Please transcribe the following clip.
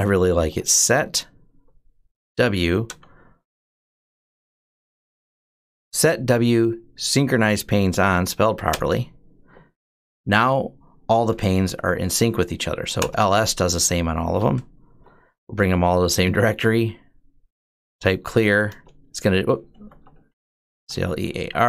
I really like it. Set W synchronize panes on, spelled properly. Now all the panes are in sync with each other. So ls does the same on all of them. We'll bring them all to the same directory. Type clear. It's going to, CLEAR.